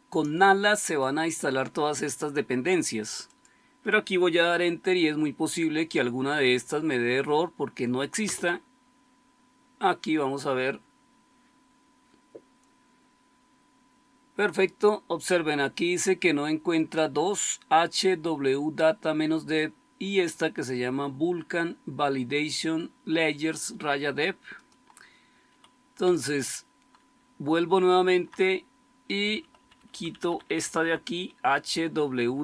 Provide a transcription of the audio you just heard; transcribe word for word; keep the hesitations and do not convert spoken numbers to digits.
Con Nala se van a instalar todas estas dependencias. Pero aquí voy a dar Enter y es muy posible que alguna de estas me dé error porque no exista. Aquí vamos a ver. Perfecto, observen, aquí dice que no encuentra dos H W data-dev y esta que se llama Vulkan Validation Layers raya dev. Entonces vuelvo nuevamente y quito esta de aquí, H W